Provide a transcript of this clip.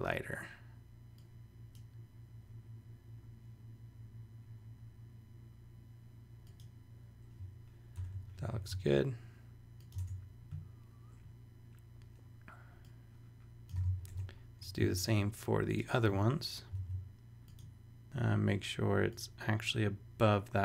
lighter. That looks good. Let's do the same for the other ones. Make sure it's actually above that